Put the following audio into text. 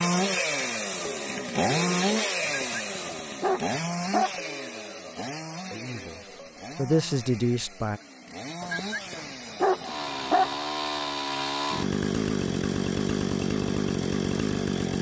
So this is deduced by